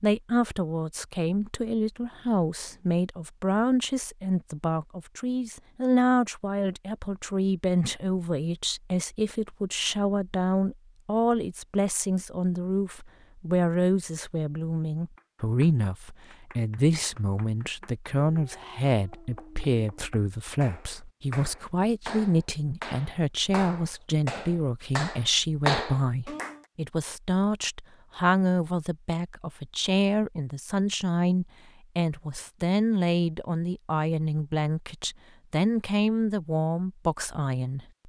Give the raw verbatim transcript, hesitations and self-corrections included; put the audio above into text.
They afterwards came to a little house made of branches and the bark of trees. A large wild apple tree bent over it as if it would shower down all its blessings on the roof where roses were blooming. Sure enough, at this moment the colonel's head appeared through the flaps. He was quietly knitting, and her chair was gently rocking as she went by. It was starched, hung over the back of a chair in the sunshine, and was then laid on the ironing blanket. Then came the warm box iron.